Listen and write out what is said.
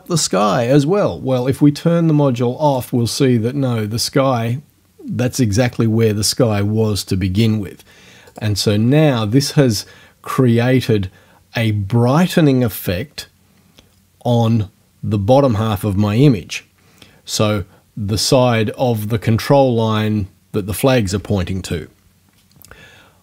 the sky as well. Well, if we turn the module off, we'll see that no, the sky, that's exactly where the sky was to begin with. And so now this has created a brightening effect on the bottom half of my image. So the side of the control line that the flags are pointing to.